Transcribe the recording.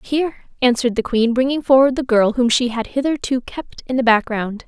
"Here," answered the queen, bringing forward the girl whom she had hitherto kept in the background.